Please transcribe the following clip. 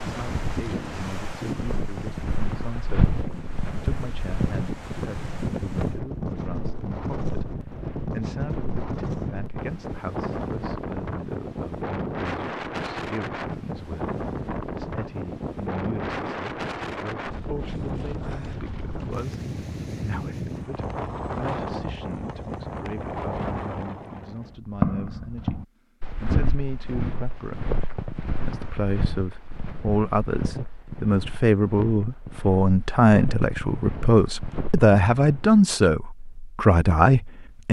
Hey, in order to view the latest from sunset, I took my chair and headed to the little grass in the cockpit, and sat with the tip back against the house, close to the window of the steering things with steady well, fortunately, I think it was. Now I think of it, my physician talks bravely about having exhausted my nervous energy, and sends me to Bratborough as the place of all others, the most favourable for entire intellectual repose. "Whither have I done so?" cried I,